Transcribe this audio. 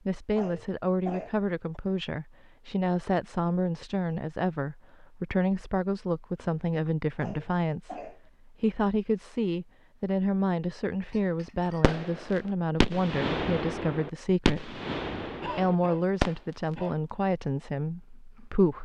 Miss Bayliss had already recovered her composure. She now sat somber and stern as ever, returning Spargo's look with something of indifferent defiance. He thought he could see that in her mind a certain fear was battling with a certain amount of wonder that he had discovered the secret. Aylmore lures him to the temple and quietens him. Pooh!